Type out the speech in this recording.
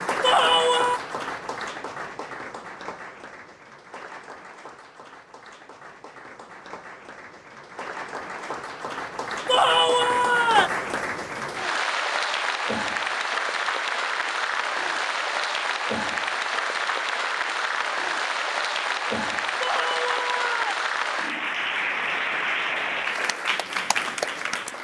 (no speech)